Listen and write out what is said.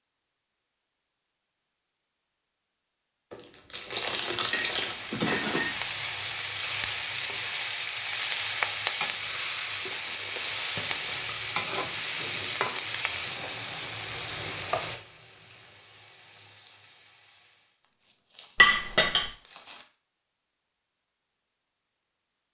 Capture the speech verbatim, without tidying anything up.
(no speech)